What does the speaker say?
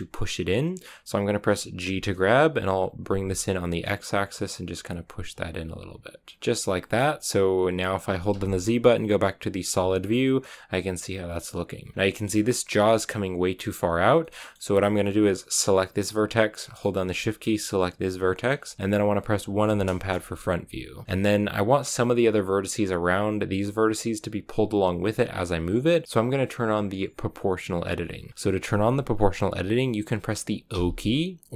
to push it in. So I'm going to press G to grab, and I'll bring this in on the x-axis and just kind of push that in a little bit. Just like that. So now if I hold down the Z button, go back to the solid view, I can see how that's looking. Now you can see this jaw is coming way too far out. So what I'm going to do is select this vertex, hold down the shift key, select this vertex, and then I want to press 1 on the numpad for front view. And then I want some of the other vertices around these vertices to be pulled along with it as I move it. So I'm going to turn on the proportional editing. So to turn on the proportional editing, you can press the O key,